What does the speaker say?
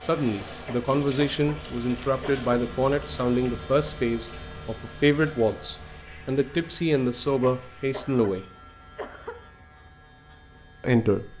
Suddenly, the conversation was interrupted by the cornet sounding the first phrase of a favorite waltz, and the tipsy and the sober hastened away. Entered.